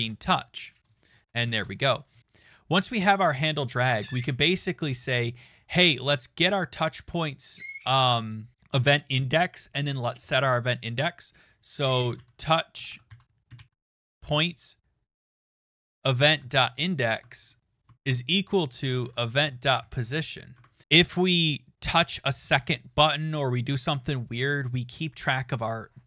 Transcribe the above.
touch. And there we go. Once we have our handle drag, we could basically say, hey, let's get our touch points event index, and then let's set our event index. So touch points event.index is equal to event.position. If we touch a second button or we do something weird, we keep track of our